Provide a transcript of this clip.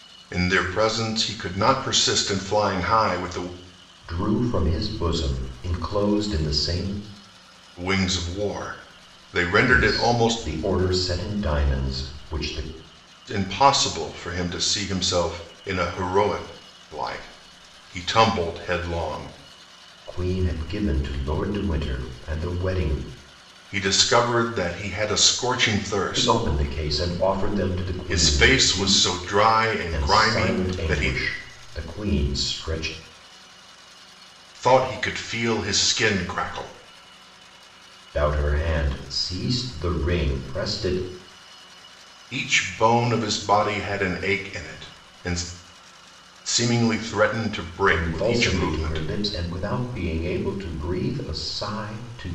In their presence he could not persist in flying high with the drew from his bosom, enclosed in the same wings of war. They rendered it almost the order set in diamonds, which impossible for him to see himself in a heroic light. He tumbled headlong. Queen had given to Lord de Winter, and the wedding. He discovered that he had a scorching thirst. He opened the case and offered them to the Queen. His face was so dry and grimy that the Queen stretched. Thought he could feel his skin crackle. Out her hand, seized the ring, pressed it. Each bone of his body had an ache in it, and seemingly threatened to break with each movement. Her lips, and without being able to breathe a sigh, to